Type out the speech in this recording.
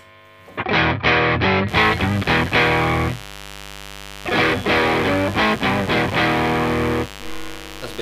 (no speech)